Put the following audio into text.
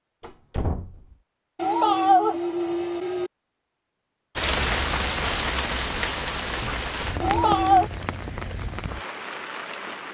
(no speech)